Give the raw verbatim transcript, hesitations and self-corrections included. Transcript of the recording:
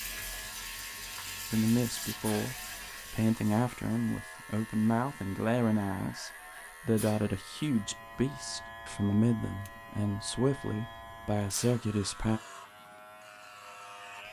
in the mist before, panting after him with open mouth and glaring eyes, there darted a huge beast from amid them, and swiftly, by a circuitous path,